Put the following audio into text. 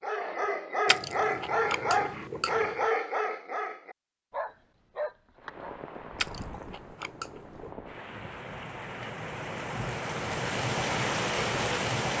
(no speech)